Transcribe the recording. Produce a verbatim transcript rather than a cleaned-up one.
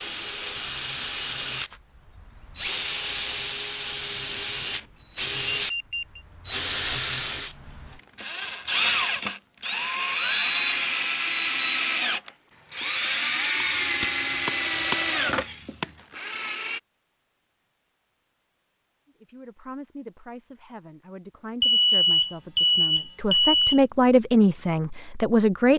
If you were to promise me the price of heaven, I would decline to disturb myself at this moment. To affect to make light of anything that was a great